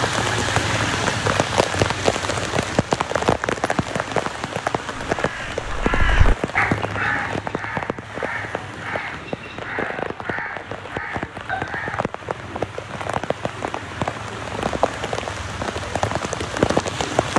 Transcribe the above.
(no speech)